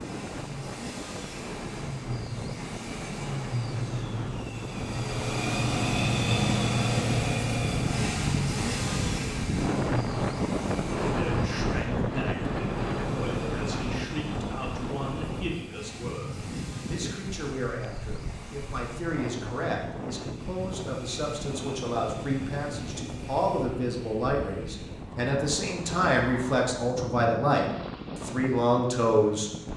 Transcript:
Of the substance which allows free passage to all of the visible light rays, and at the same time reflects ultraviolet light. 3 long toes